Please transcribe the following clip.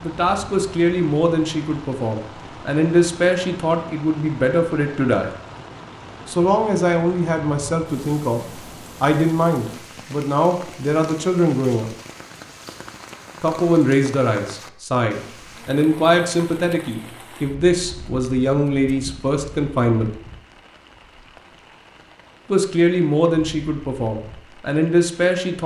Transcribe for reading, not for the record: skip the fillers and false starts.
The task was clearly more than she could perform, and in despair she thought it would be better for it to die. So long as I only had myself to think of, I didn't mind, but now there are the children growing up. Kapoor raised her eyes, sighed, and inquired sympathetically if this was the young lady's first confinement. It was clearly more than she could perform, and in despair she thought